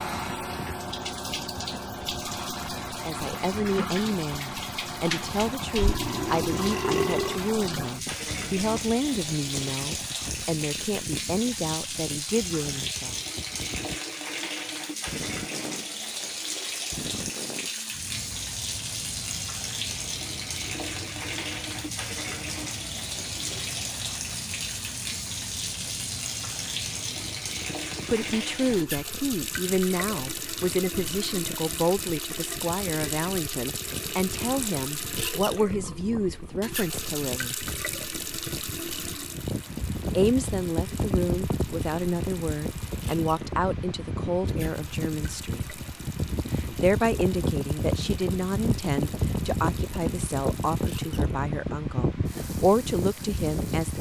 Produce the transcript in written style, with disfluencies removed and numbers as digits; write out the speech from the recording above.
as I ever knew any man, and to tell the truth, I believe I helped to ruin him. He held land of me, you know, and there can't be any doubt that he did ruin himself. Could it be true that he, even now, was in a position to go boldly to the Squire of Allington and tell him what were his views with reference to Lily? Ames then left the room without another word and walked out into the cold air of Jermyn Street, thereby indicating that she did not intend to occupy the cell offered to her by her uncle, or to look to him as the